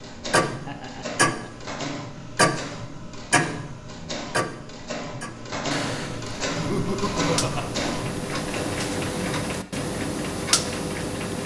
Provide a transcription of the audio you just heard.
(no speech)